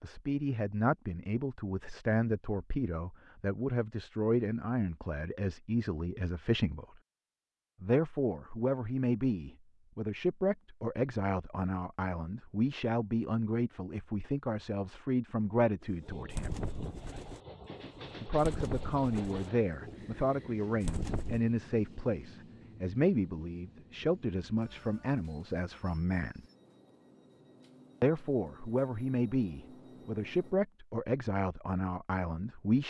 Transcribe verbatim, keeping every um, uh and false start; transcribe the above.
The Speedy had not been able to withstand the torpedo that would have destroyed an ironclad as easily as a fishing boat. Therefore, whoever he may be, whether shipwrecked or exiled on our island, we shall be ungrateful if we think ourselves freed from gratitude toward him. The products of the colony were there, methodically arranged, and in a safe place, as may be believed, sheltered as much from animals as from man. Therefore, whoever he may be, whether shipwrecked or exiled on our island, we